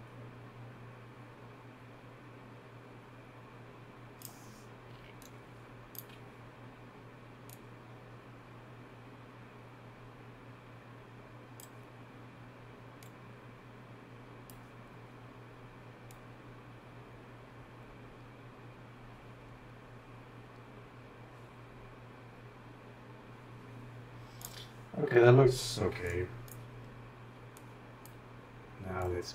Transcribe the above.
Okay, that looks okay. Now let's